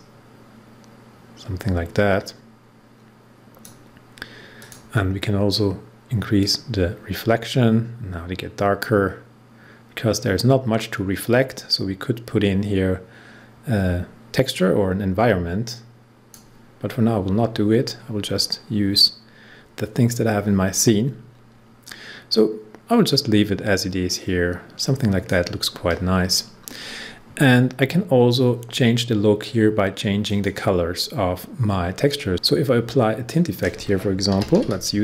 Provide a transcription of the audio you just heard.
something like that. And we can also increase the reflection. Now they get darker because there's not much to reflect. So we could put in here a texture or an environment, but for now I will not do it. I will just use the things that I have in my scene. So I will just leave it as it is here. Something like that looks quite nice. And I can also change the look here by changing the colors of my textures. So if I apply a tint effect here, for example, let's use